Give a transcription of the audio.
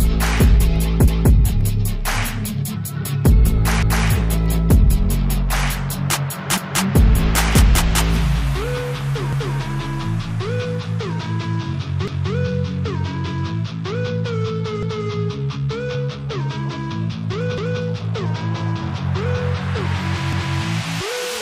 (no speech)